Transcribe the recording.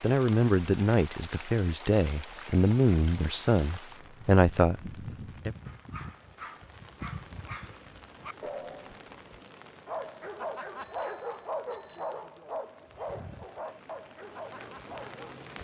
Then I remembered that night is the fairies' day, and the moon their sun, and I thought,